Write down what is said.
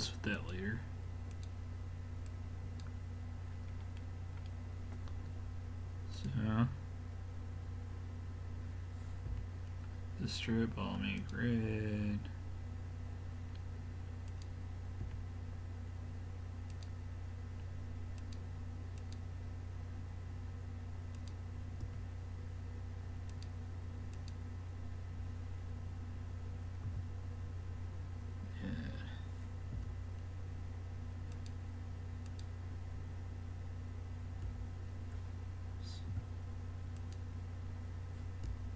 with that later. So the strip I'll make red.